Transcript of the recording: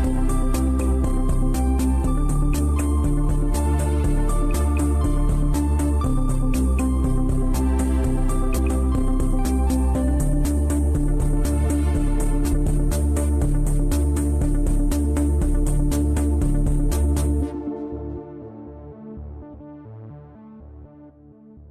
(no speech)